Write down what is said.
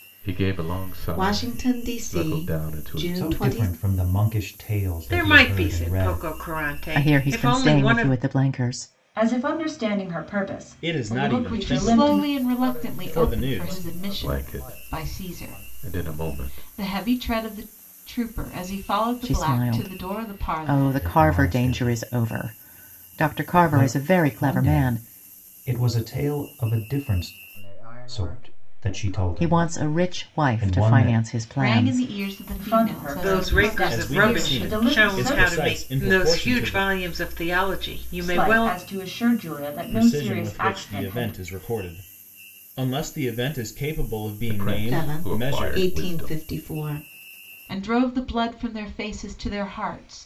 He gave a long sigh. Washington, D.C., June 20th. Different from the monkish tales. There might be, said Pococurante. I hear he's been staying with you at the Blankers. As if understanding her purpose, it is not even creature slowly and reluctantly opened for his admission by Caesar. And in a moment, the heavy tread of the trooper as he followed the black to the door of the parlor. Oh, the Carver danger is over. Dr. Carver is a very clever man. It was a tale of a different sort that she told him. He wants a rich wife to finance his plans. Rang in the ears of the females. Those rakers of rubbish show us how to make those huge volumes of theology. You may well as to assure Julia that no serious accident. The event is recorded. Unless the event is capable of being named, measured. 1854. And drove the blood from their faces to their hearts.